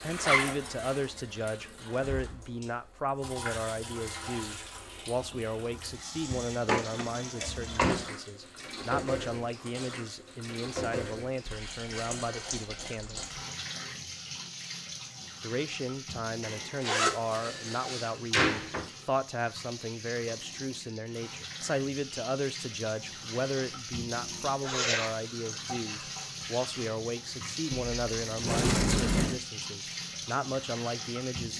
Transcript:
Hence I leave it to others to judge, whether it be not probable that our ideas do, whilst we are awake, succeed one another in our minds at certain distances, not much unlike the images in the inside of a lantern turned round by the heat of a candle. Duration, time, and eternity are, not without reason, thought to have something very abstruse in their nature. Hence I leave it to others to judge, whether it be not probable that our ideas do, whilst we are awake, succeed one another in our minds at certain distances, not much unlike the images